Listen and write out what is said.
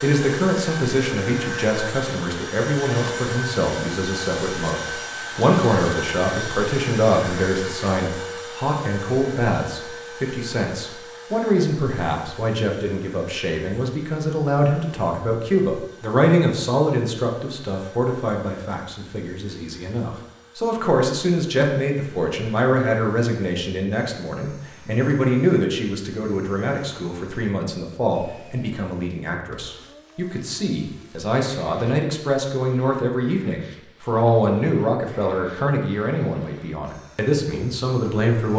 It is the current supposition of each of Jet's customers that everyone else but himself uses a separate mug. One corner of the shop is partitioned off and bears the sign, Hot and Cold Baths, 50 cents. One reason perhaps why Jeff didn't give up shaving was because it allowed him to talk about Cuba. The writing of solid instructive stuff fortified by facts and figures is easy enough. So of course, as soon as Jeff made the fortune, Myra had her resignation in next morning, and everybody knew that she was to go to a dramatic school for 3 months in the fall and become a leading actress. You could see, as I saw, the Night Express going north every evening. For all one knew, Rockefeller or Carnegie or anyone might be on it. And this means some of the blame for what